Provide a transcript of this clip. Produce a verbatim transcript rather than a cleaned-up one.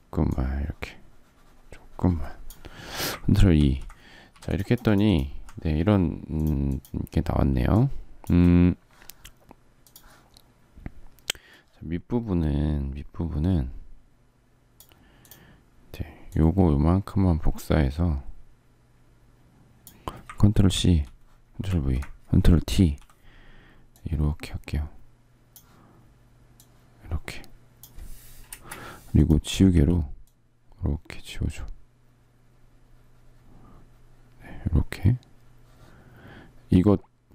조금만 이렇게 조금만 컨트롤 이. 자 이렇게 했더니 네 이런 음, 이렇게 나왔네요. 음, 자, 밑부분은 밑부분은 네, 요거 요만큼만 복사해서 컨트롤 C, 컨트롤 V, 컨트롤 T 이렇게 할게요. 이렇게. 그리고 지우개로 이렇게 지워줘. 네, 이렇게. 이거